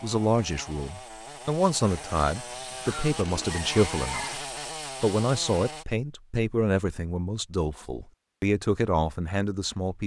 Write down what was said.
was a largish rule, and once on a time, the paper must have been cheerful enough. But when I saw it, paint, paper, and everything were most doleful. Leah took it off and handed the small piece